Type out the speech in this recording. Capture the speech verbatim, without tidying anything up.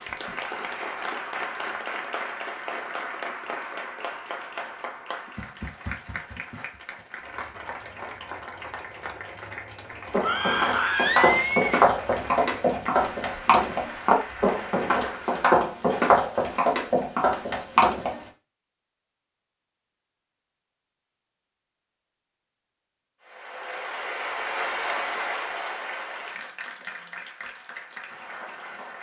(no speech)